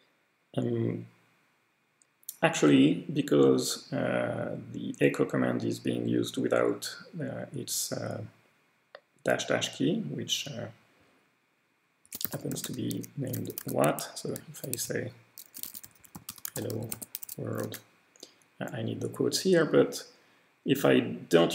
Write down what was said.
Actually, because the echo command is being used without its -- key, which happens to be named what. So if I say hello world, I need the quotes here, but if I don't